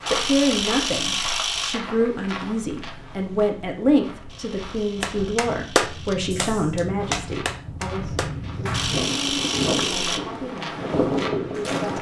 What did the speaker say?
But hearing nothing, she grew uneasy and went at length to the queen's boudoir, where she found her majesty.